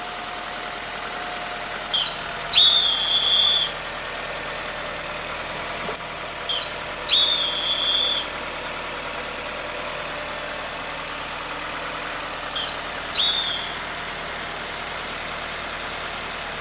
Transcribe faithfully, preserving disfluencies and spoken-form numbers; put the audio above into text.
(no speech)